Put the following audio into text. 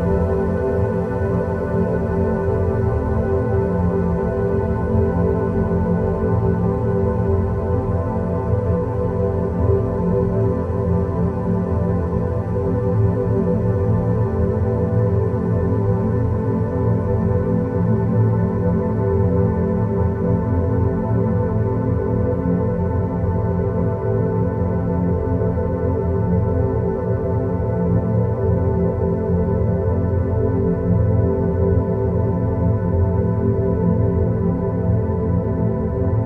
(no speech)